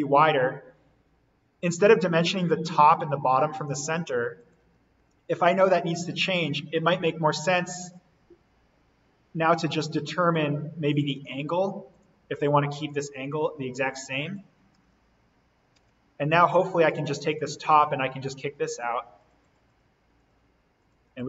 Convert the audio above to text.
wider, instead of dimensioning the top and the bottom from the center, if I know that needs to change, it might make more sense now to just determine maybe the angle, if they want to keep this angle the exact same. And now hopefully I can just take this top and I can just kick this out.